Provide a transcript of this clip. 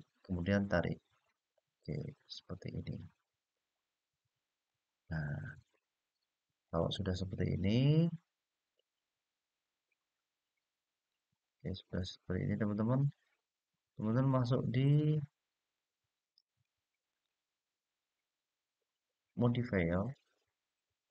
kemudian tarik. Oke, seperti ini. Nah, kalau sudah seperti ini, oke, sudah seperti ini teman-teman. Teman-teman masuk di modify file.